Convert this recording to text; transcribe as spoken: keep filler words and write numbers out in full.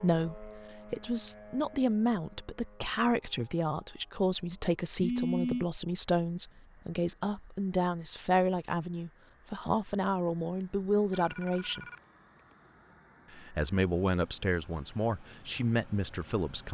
No, it was not the amount, but the character of the art which caused me to take a seat on one of the blossomy stones and gaze up and down this fairy-like avenue for half an hour or more in bewildered admiration. As Mabel went upstairs once more, she met Mister Phillips